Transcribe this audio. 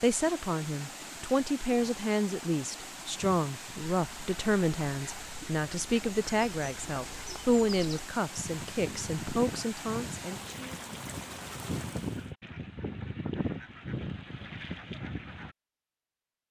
They set upon him 20 pairs of hands at least, strong, rough, determined hands, not to speak of the tagrag's help, who went in with cuffs and kicks and pokes and taunts and cheers.